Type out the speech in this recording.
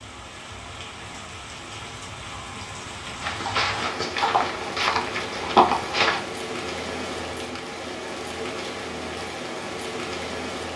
(no speech)